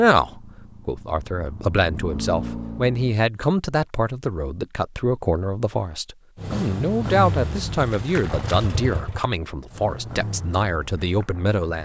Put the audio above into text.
"Now," quoth Arthur à Bland to himself, when he had come to that part of the road that cut through a corner of the forest, "no doubt at this time of year the dun deer are coming from the forest depths nigher to the open meadow land.